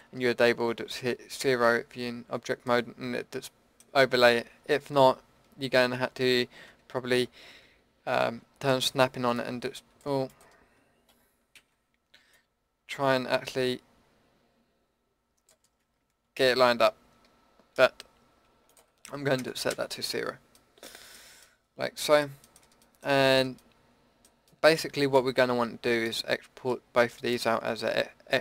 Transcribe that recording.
and you enable .0 viewing object mode and let's overlay it. If not, you're going to have to probably turn snapping on it and try and actually get it lined up. But I'm going to set that to 0, like so. And basically what we're going to want to do is export both of these out as a